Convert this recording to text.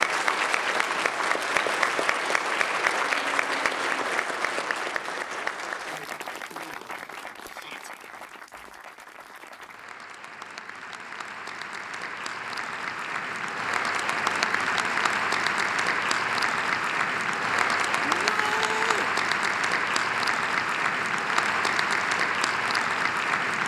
(no speech)